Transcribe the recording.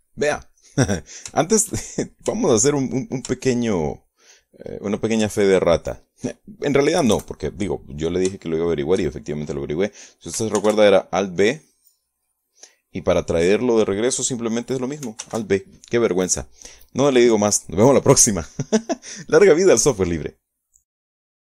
Vea, antes vamos a hacer una pequeña fe de rata. En realidad no, porque digo, yo le dije que lo iba a averiguar y efectivamente lo averigué. Si usted se recuerda era Alt B. Y para traerlo de regreso simplemente es lo mismo. Alt B. Qué vergüenza. No le digo más. Nos vemos la próxima. Larga vida al software libre.